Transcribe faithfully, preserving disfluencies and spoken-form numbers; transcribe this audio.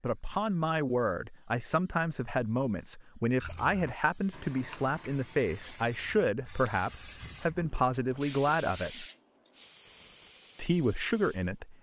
but upon my word, I sometimes have had moments when if I had happened to be slapped in the face, I should, perhaps, have been positively glad of it. Tea with sugar in it